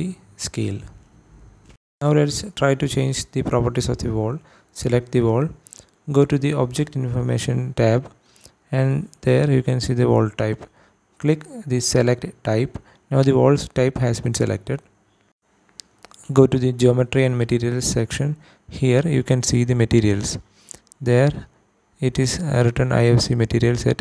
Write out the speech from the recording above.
the scale. Now let's try to change the properties of the wall. Select the wall, go to the object information tab, and there you can see the wall type. Click the select type. Now the wall's type has been selected. Go to the geometry and materials section. Here you can see the materials. There it is written IFC materials at